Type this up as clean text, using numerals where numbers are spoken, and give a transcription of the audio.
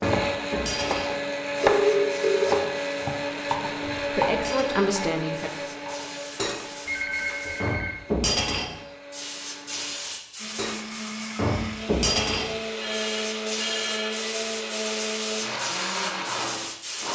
For excellent understanding.